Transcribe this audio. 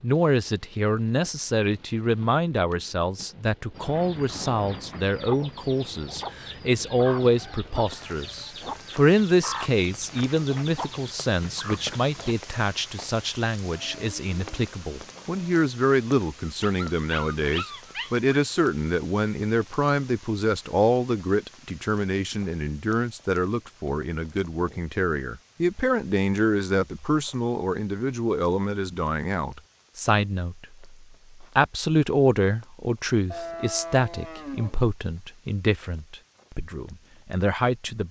Nor is it here necessary to remind ourselves that to call results their own causes is always preposterous. For in this case even the mythical sense which might be attached to such language is inapplicable. One hears very little concerning them nowadays, but it is certain that when in their prime they possessed all the grit, determination, and endurance that are looked for in a good working terrier. The apparent danger is that the personal or individual element is dying out. Sidenote: absolute order or truth is static, impotent, indifferent. And their height to the